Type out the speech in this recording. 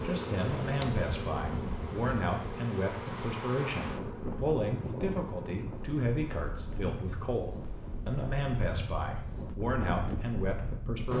Just then a man passed by, worn out and wet with perspiration, pulling with difficulty 2 heavy carts filled with coal. Then a man passed by, worn out and wet with perspiration.